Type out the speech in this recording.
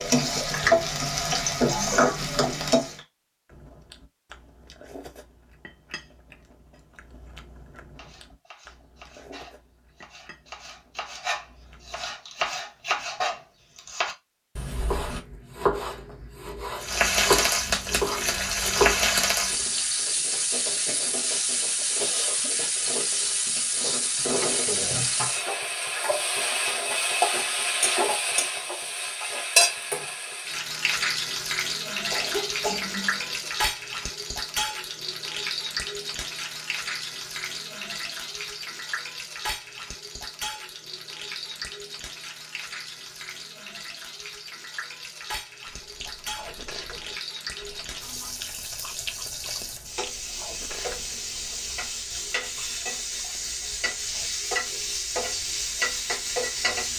(no speech)